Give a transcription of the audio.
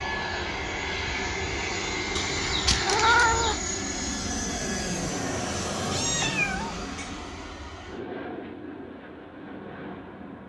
(no speech)